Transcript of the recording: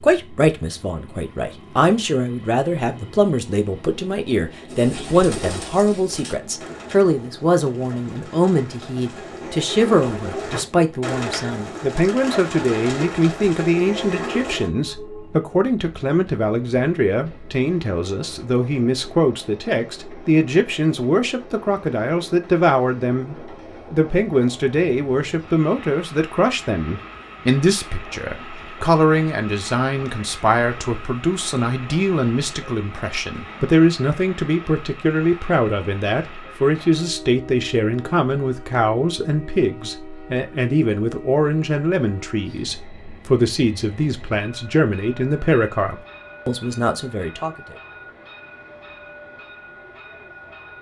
Quite right, Miss Vaughn, quite right. I'm sure I would rather have the plumber's label put to my ear than one of them horrible secrets. Truly, this was a warning, an omen to heed, to shiver over, despite the warm sun. The penguins of today make me think of the ancient Egyptians. According to Clement of Alexandria, Taine tells us, though he misquotes the text, the Egyptians worshipped the crocodiles that devoured them. The penguins today worship the motors that crush them. In this picture, coloring and design conspire to produce an ideal and mystical impression. But there is nothing to be particularly proud of in that, for it is a state they share in common with cows and pigs, and even with orange and lemon trees, for the seeds of these plants germinate in the pericarp. Was not so very talkative.